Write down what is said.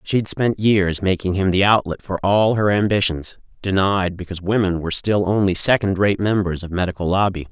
She'd spent years making him the outlet for all her ambitions, denied because women were still only second-rate members of medical lobby.